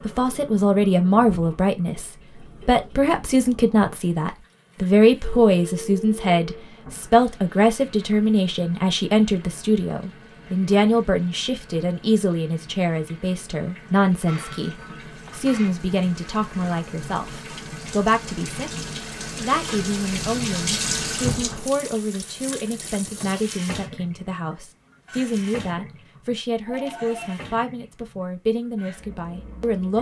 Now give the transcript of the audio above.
The faucet was already a marvel of brightness, but perhaps Susan could not see that. The very poise of Susan's head spelt aggressive determination as she entered the studio, and Daniel Burton shifted uneasily in his chair as he faced her. "Nonsense, Keith." Susan was beginning to talk more like herself. "Go back to be sick?" That evening in her own room, Susan pored over the 2 inexpensive magazines that came to the house. Susan knew that, for she had heard his voice not 5 minutes before, bidding the nurse goodbye, and looked